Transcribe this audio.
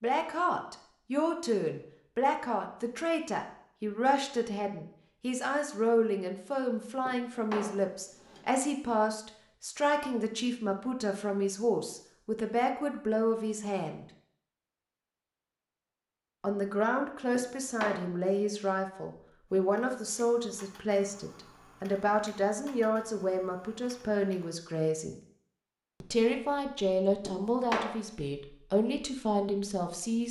Blackheart, your turn. Blackheart, the traitor. He rushed at Haddon, his eyes rolling and foam flying from his lips, as he passed, striking the Chief Maputa from his horse with a backward blow of his hand. On the ground close beside him lay his rifle, where one of the soldiers had placed it, and about a dozen yards away Maputa's pony was grazing. The terrified jailer tumbled out of his bed, only to find himself seized